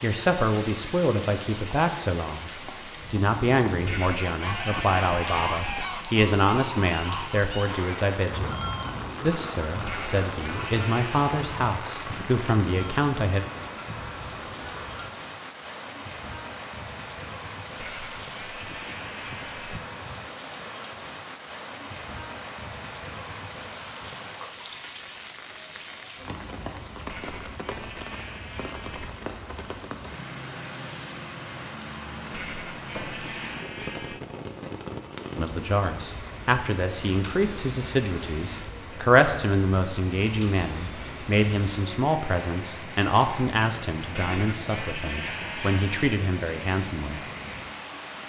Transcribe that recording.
Your supper will be spoiled if I keep it back so long. Do not be angry, Morgiana, replied Ali Baba. He is an honest man, therefore do as I bid you. This, sir, said he, is my father's house, who from the account I had... of the jars. After this, he increased his assiduities, caressed him in the most engaging manner, made him some small presents, and often asked him to dine and sup with him, when he treated him very handsomely.